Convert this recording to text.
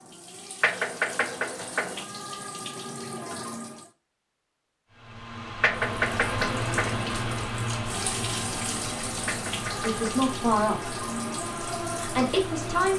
It was not far off, and it was time